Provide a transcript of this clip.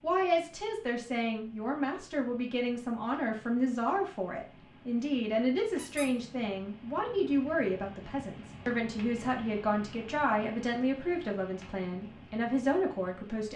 Why, as 'tis, they're saying, your master will be getting some honor from the Tsar for it. Indeed, and it is a strange thing. Why need you worry about the peasants? The servant to whose hut he had gone to get dry evidently approved of Levin's plan, and of his own accord proposed to